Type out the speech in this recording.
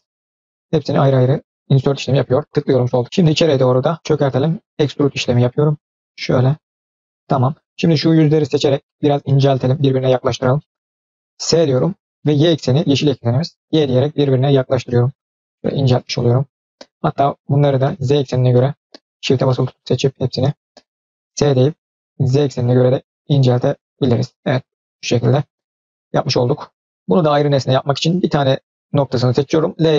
Hepsini ayrı ayrı insert işlemi yapıyor. Tıklıyorum sol. Şimdi içeriye doğru da çökertelim. Extrude işlemi yapıyorum. Şöyle. Tamam. Şimdi şu yüzleri seçerek biraz inceltelim. Birbirine yaklaştıralım. S diyorum. Ve Y ekseni, yeşil eksenimiz. Y diyerek birbirine yaklaştırıyorum. Ve inceltmiş oluyorum. Hatta bunları da Z eksenine göre Shift'e basılı tutup seçip hepsini S deyip Z eksenine göre de inceltebiliriz. Evet. Şu şekilde yapmış olduk. Bunu da ayrı nesne yapmak için bir tane noktasını seçiyorum. L